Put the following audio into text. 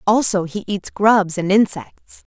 Also, he eats grubs and insects.